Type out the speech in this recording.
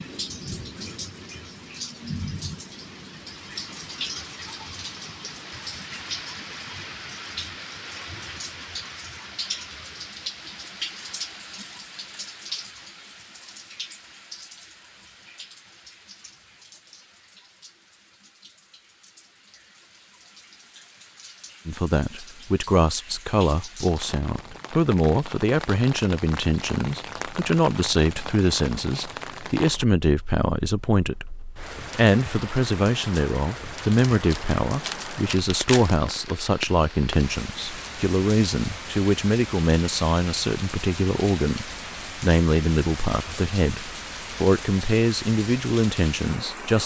For that which grasps colour or sound. Furthermore, for the apprehension of intentions which are not perceived through the senses, the estimative power is appointed, and for the preservation thereof, the memorative power, which is a storehouse of such like intentions. Particular reason to which medical men assign a certain particular organ, namely the middle part of the head, for it compares individual intentions just